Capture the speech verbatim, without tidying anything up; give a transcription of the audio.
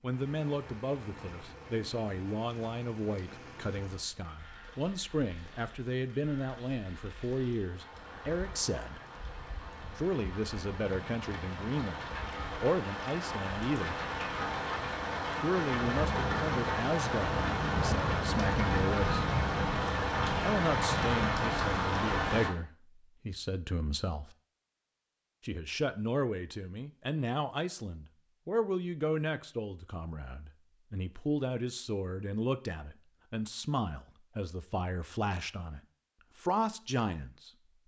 When the men looked above the cliffs, they saw a long line of white cutting the sky. One spring, after they had been in that land for four years, Eric said, "Surely this is a better country than Greenland, or than Iceland either." "Surely we must have covered Asgard," they said, smacking their lips. "I will not stay in Iceland and be a beggar," he said to himself. "She has shut Norway to me, and now Iceland. Where will you go next, old comrade?" And he pulled out his sword and looked at it, and smiled as the fire flashed on it. "Frost giants!"